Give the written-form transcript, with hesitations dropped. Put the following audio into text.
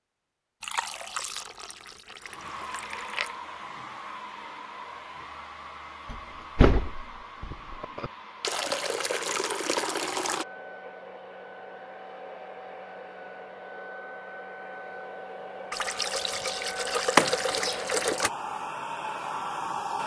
(no speech)